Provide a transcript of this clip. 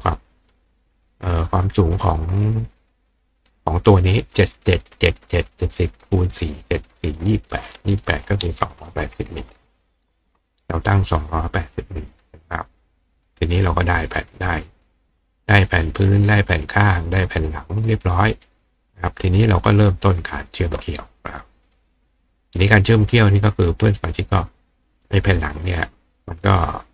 ความสูงของตัวนี้70คูณ4 28ก็คือ280มิลเราตั้ง280มิลนะครับทีนี้เราก็ได้แผ่นได้แผ่นพื้นได้แผ่นข้างได้แผ่นหลังเรียบร้อยนะครับทีนี้เราก็เริ่มต้นการเชื่อมเกี่ยวครับทีนี้การเชื่อมเกี่ยวนี่ก็คือเพื่อนสมาชิกก็ในแผ่นหลังเนี่ยมันก็